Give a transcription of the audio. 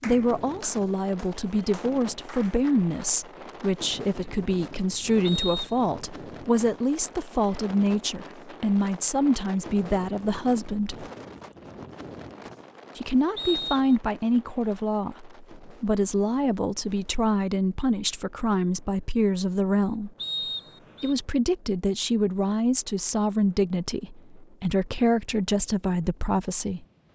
They were also liable to be divorced for barrenness, which, if it could be construed into a fault, was at least the fault of nature, and might sometimes be that of the husband. She cannot be fined by any court of law, but is liable to be tried and punished for crimes by peers of the realm. It was predicted that she would rise to sovereign dignity, and her character justified the prophecy.